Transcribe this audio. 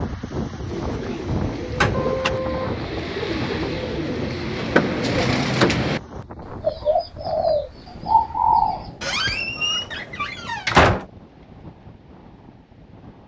(no speech)